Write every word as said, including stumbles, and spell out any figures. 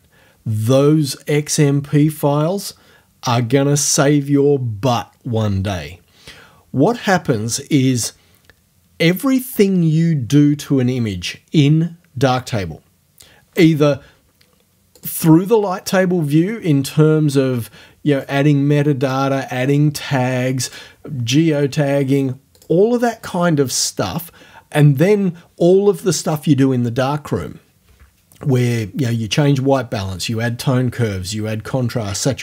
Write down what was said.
those X M P files are going to save your butt one day. What happens is everything you do to an image in Darktable, either through the light table view in terms of, you know, adding metadata, adding tags, geotagging, all of that kind of stuff, and then all of the stuff you do in the darkroom, where, you know, you change white balance, you add tone curves, you add contrast, saturation,